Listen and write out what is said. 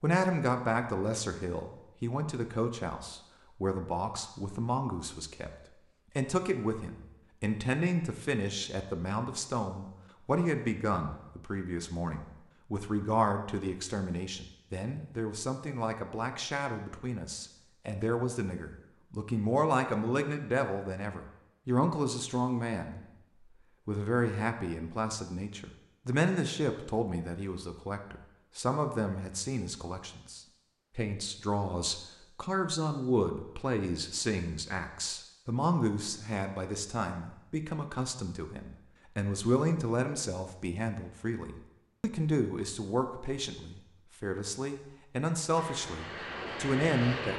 When Adam got back to Lesser Hill, he went to the coach house, where the box with the mongoose was kept, and took it with him, intending to finish at the mound of stone what he had begun the previous morning, with regard to the extermination. Then there was something like a black shadow between us, and there was the nigger, looking more like a malignant devil than ever. Your uncle is a strong man, with a very happy and placid nature. The men in the ship told me that he was a collector. Some of them had seen his collections. Paints, draws, carves on wood, plays, sings, acts. The mongoose had by this time become accustomed to him, and was willing to let himself be handled freely. What we can do is to work patiently, fearlessly, and unselfishly to an end that